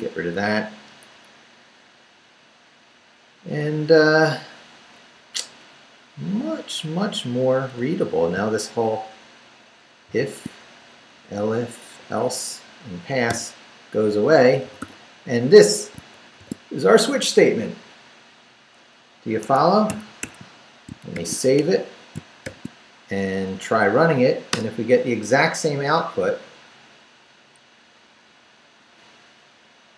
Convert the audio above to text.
Get rid of that. And much more readable. Now this whole if, elif, else, and pass goes away. And this is our switch statement. Do you follow? Let me save it and try running it. And if we get the exact same output,